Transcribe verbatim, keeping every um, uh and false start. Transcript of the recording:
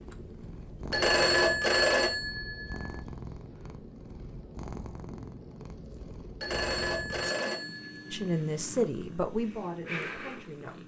In this city, but we bought it in the country. No.